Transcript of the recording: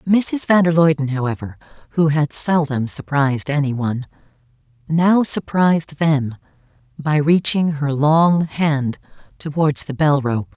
Mrs. van der Luyden, however, who had seldom surprised anyone, now surprised them by reaching her long hand towards the bell rope.